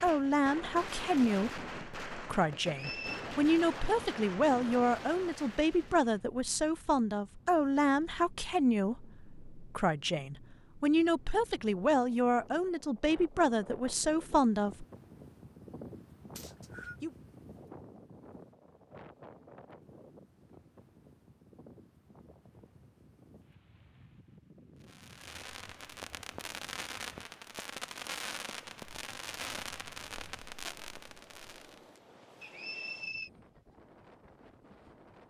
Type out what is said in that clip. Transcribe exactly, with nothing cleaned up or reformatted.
"Oh, Lamb, how can you?" cried Jane, "when you know perfectly well you're our own little baby brother that we're so fond of." "Oh, Lamb, how can you?" cried Jane, "when you know perfectly well you're our own little baby brother that we're so fond of." You...